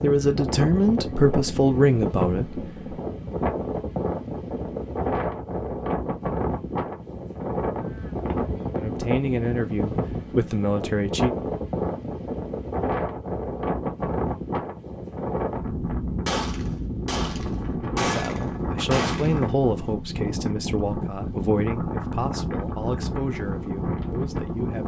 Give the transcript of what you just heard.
There is a determined, purposeful ring about it. When obtaining an interview with the military chief, I shall explain the whole of Hope's case to Mr. Walcott, avoiding, if possible, all exposure of you. Those that you have